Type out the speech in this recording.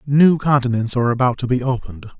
New continents are about to be opened.